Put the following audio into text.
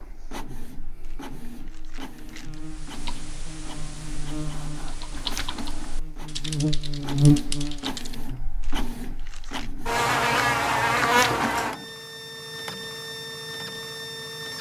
(no speech)